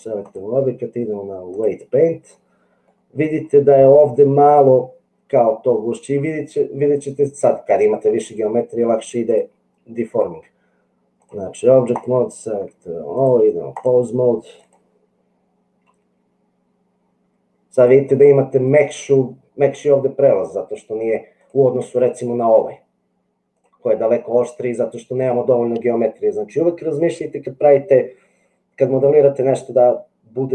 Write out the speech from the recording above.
Selektujemo objekat, idemo na Weight Paint. Vidite da je ovde malo kao to gušće i vidjet ćete sad kad imate više geometrije lakše ide deforming. Znači Object Mode, selektujemo ovo, idemo Pose Mode. Sad vidite da imate mekši ovde prelaz zato što nije u odnosu recimo na ovaj koji je daleko oštriji zato što nemamo dovoljno geometrije. Znači uvek razmišljajte kad modelirate nešto da bude